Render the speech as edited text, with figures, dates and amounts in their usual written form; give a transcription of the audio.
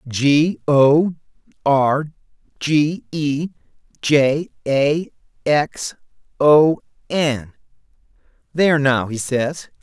G-O-R-G-E-J-A-X-O-N. There now, he says.